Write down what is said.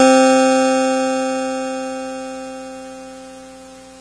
(no speech)